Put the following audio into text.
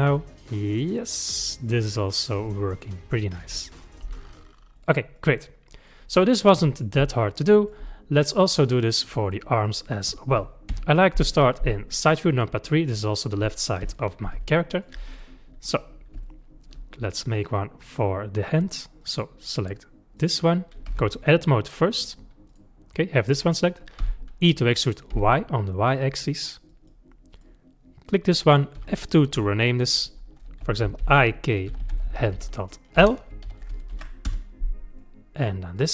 Now, yes, this is also working pretty nice. Okay, great. So this wasn't that hard to do. Let's also do this for the arms as well. I like to start in side view numpad 3. This is also the left side of my character. So let's make one for the hand. So select this one, go to edit mode first. Okay, have this one selected. E to extrude Y on the Y axis. Click this one, F2 to rename this. For example, IK hand.L. And then this